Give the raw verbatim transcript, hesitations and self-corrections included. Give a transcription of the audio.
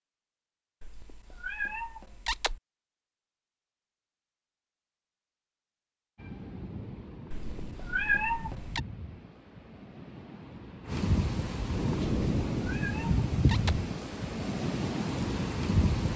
(no speech)